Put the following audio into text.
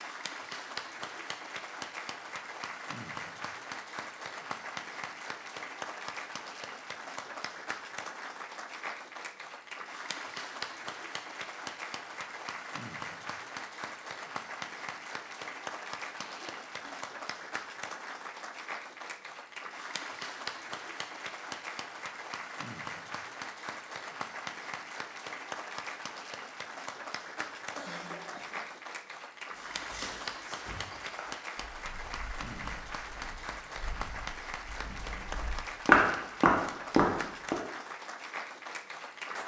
(no speech)